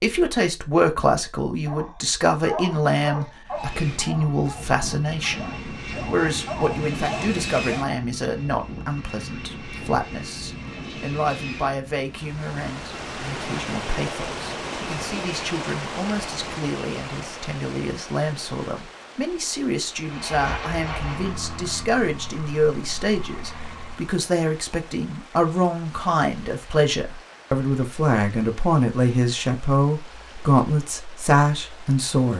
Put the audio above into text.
If your taste were classical, you would discover in Lamb a continual fascination, whereas what you in fact do discover in Lamb is a not unpleasant flatness, enlivened by a vague humour and an occasional pathos. You can see these children almost as clearly and as tenderly as Lamb saw them. Many serious students are, I am convinced, discouraged in the early stages because they are expecting a wrong kind of pleasure. Covered with a flag, and upon it lay his chapeau, gauntlets, sash, and sword.